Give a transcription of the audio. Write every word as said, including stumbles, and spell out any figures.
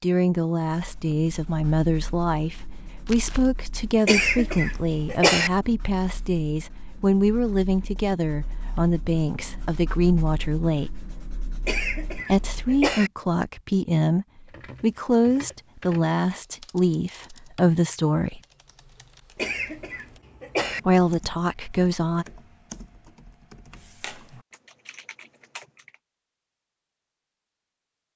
During the last days of my mother's life, we spoke together frequently of the happy past days when we were living together on the banks of the Greenwater Lake. At three o'clock p.m., we closed the last leaf of the story. While the talk goes on,